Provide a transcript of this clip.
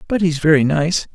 but he's very nice.